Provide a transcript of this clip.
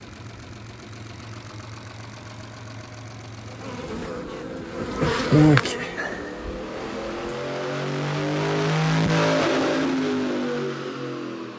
Ok.